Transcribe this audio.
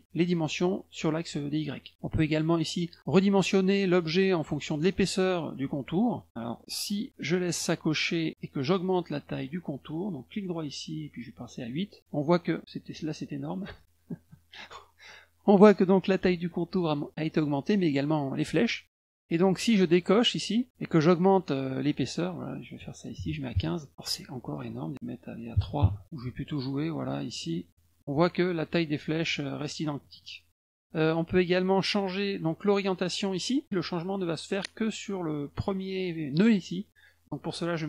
les dimensions sur l'axe dy. On peut également ici redimensionner l'objet en fonction de l'épaisseur du contour. Alors si je laisse ça cocher et que j'augmente la taille du contour, donc clic droit ici et puis je vais passer à 8, on voit que là c'est énorme. On voit que donc la taille du contour a été augmentée, mais également les flèches. Et donc si je décoche ici, et que j'augmente l'épaisseur, voilà, je vais faire ça ici, je mets à 15, alors c'est encore énorme, je vais mettre à 3, où je vais plutôt jouer, voilà, ici, on voit que la taille des flèches reste identique. On peut également changer donc l'orientation ici, le changement ne va se faire que sur le premier nœud ici, donc pour cela je